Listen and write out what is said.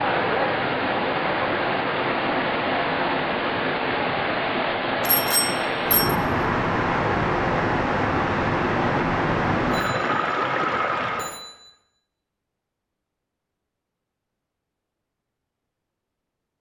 (no speech)